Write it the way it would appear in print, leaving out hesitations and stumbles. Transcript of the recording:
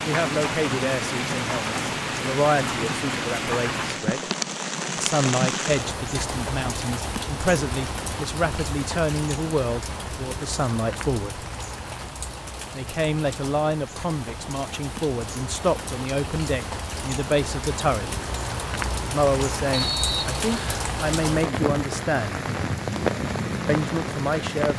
We have located air suits and helmets, a variety of suitable apparatus spread. The sunlight edged the distant mountains, and presently this rapidly turning little world brought the sunlight forward. They came like a line of convicts marching forwards and stopped on the open deck near the base of the turret. Moa was saying, "I think I may make you understand. Arrangement for my share of